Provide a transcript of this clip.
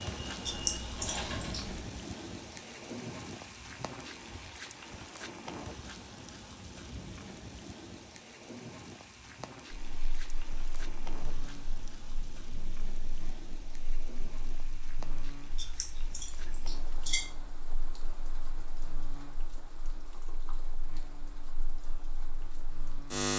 (no speech)